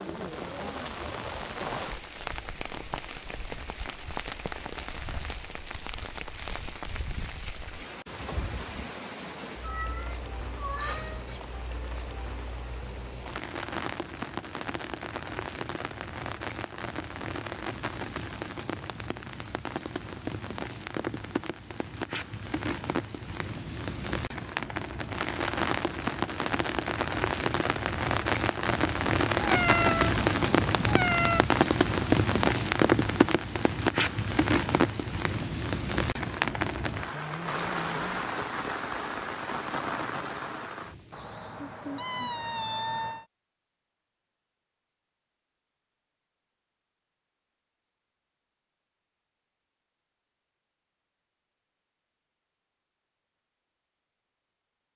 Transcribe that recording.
(no speech)